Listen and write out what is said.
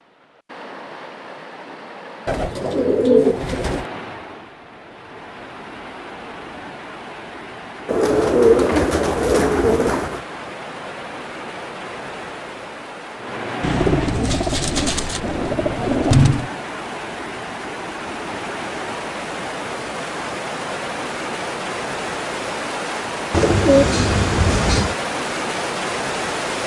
(no speech)